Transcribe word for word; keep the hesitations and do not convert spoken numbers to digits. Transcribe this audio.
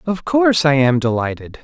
Of course I am delighted.